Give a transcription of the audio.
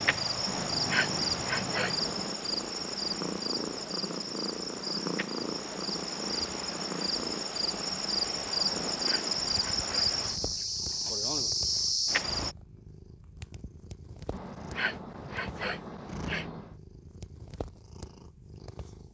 (no speech)